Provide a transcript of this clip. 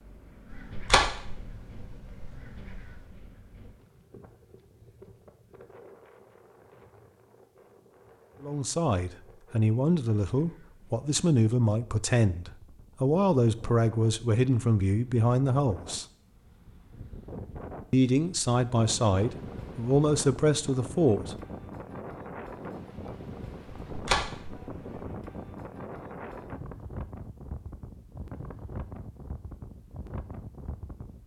Alongside, and he wondered a little what this manoeuvre might portend. A while those piraguas were hidden from view behind the hulls. Leading side by side, were almost abreast of the fort.